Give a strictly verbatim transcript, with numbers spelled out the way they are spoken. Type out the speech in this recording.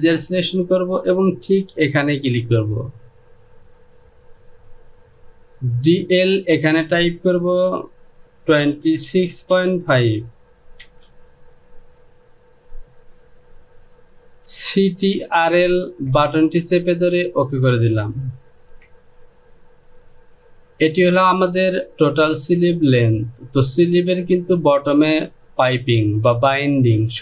Destination করব এবং ঠিক এখানে ক্লিক করব। ডিএল এখানে টাইপ করব twenty six point five, Ctrl বাটনটি চেপে ধরে ওকে করে দিলাম। এটি হলো আমাদের টোটাল স্লিভ লেন্থ। তো স্লিভের কিন্তু বটমে পাইপিং বা বাইন্ডিং